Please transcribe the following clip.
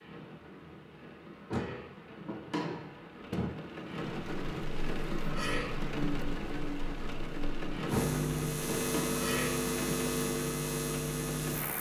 (no speech)